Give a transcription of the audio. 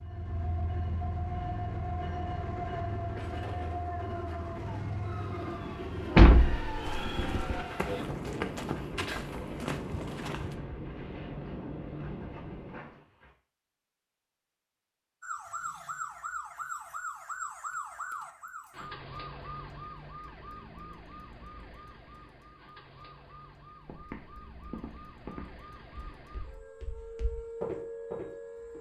(no speech)